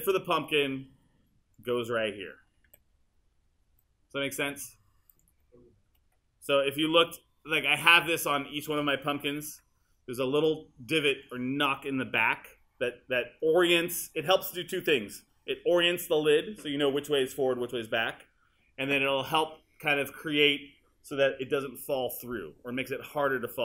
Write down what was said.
for the pumpkin goes right here. Does that make sense? So if you looked, like I have this on each one of my pumpkins. There's a little divot or knock in the back that orients. It helps do two things. It orients the lid so you know which way is forward, which way is back. And then it'll help kind of create so that it doesn't fall through or makes it harder to fall